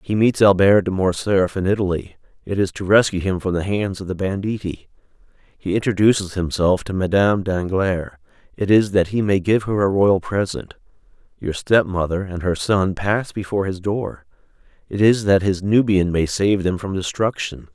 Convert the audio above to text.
He meets Albert de Morcerf in Italy. It is to rescue him from the hands of the banditti. He introduces himself to Madame Danglars. It is that he may give her a royal present. Your stepmother and her son pass before his door. It is that his Nubian may save them from destruction.